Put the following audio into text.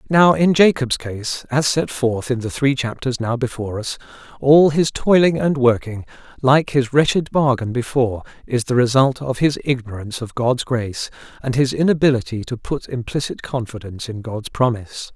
Now, in Jacob's case, as set forth in the 3 chapters now before us, all his toiling and working, like his wretched bargain before, is the result of his ignorance of God's grace and his inability to put implicit confidence in God's promise.